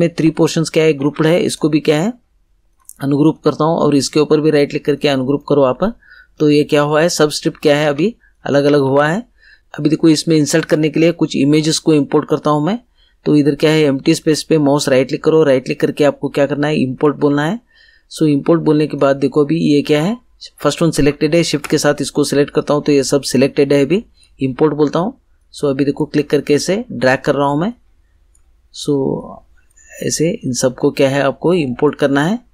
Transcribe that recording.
में 3 पोर्शंस क्या है, ग्रुप्ड है, इसको भी क्या है अनग्रुप करता हूँ और इसके ऊपर भी राइट क्लिक करके अनग्रुप करो आप। तो ये क्या हुआ है, सब स्ट्रिप क्या है अभी अलग अलग हुआ है। अभी देखो इसमें इंसर्ट करने के लिए कुछ इमेजेस को इंपोर्ट करता हूं मैं। तो इधर क्या है एम्प्टी स्पेस पे माउस राइट क्लिक करो, राइट क्लिक करके आपको क्या करना है इंपोर्ट बोलना है। सो इंपोर्ट बोलने के बाद देखो अभी ये क्या है, फर्स्ट वन सिलेक्टेड है, शिफ्ट के साथ इसको सिलेक्ट करता हूं तो ये सब सिलेक्टेड है। अभी इंपोर्ट बोलता हूं। सो अभी देखो क्लिक करके इसे ड्रैग कर रहा हूं मैं। सो ऐसे इन सबको क्या है आपको इंपोर्ट करना है।